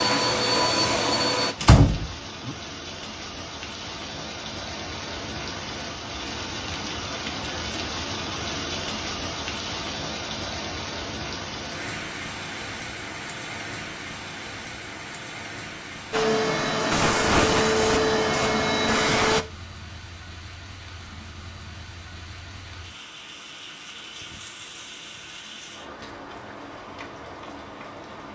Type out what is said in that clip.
(no speech)